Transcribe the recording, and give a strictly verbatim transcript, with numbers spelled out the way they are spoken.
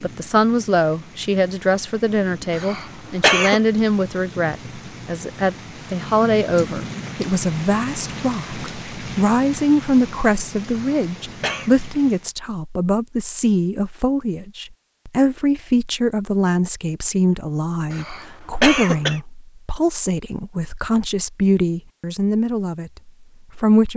But the sun was low, she had to dress for the dinner table, and she landed him with regret, as at a holiday over. It was a vast rock, rising from the crest of the ridge, lifting its top above the sea of foliage. Every feature of the landscape seemed alive, quivering, pulsating with conscious beauty. In the middle of it, from which